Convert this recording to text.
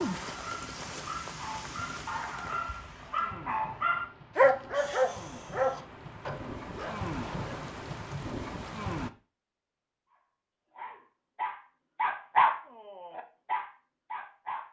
(no speech)